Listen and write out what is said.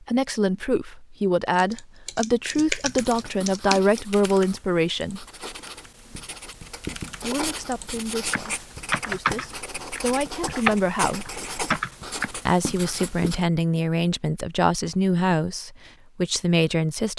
An excellent proof, he would add, of the truth of the doctrine of direct verbal inspiration. You were mixed up in this one, Eustace, though I can't remember how. As he was superintending the arrangements of Joss's new house, which the Major and Sister